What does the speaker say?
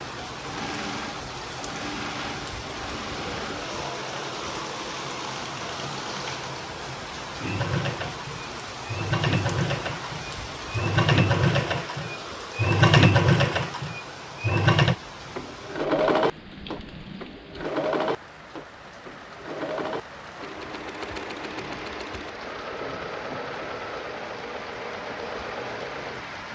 (no speech)